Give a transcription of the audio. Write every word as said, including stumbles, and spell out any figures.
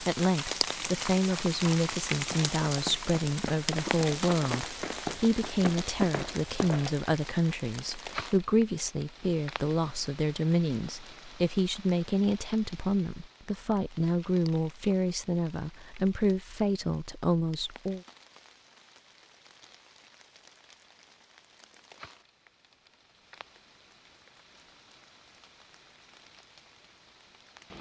At length, the fame of his munificence and power spreading over the whole world, he became a terror to the kings of other countries, who grievously feared the loss of their dominions if he should make any attempt upon them. The fight now grew more furious than ever, and proved fatal to almost all.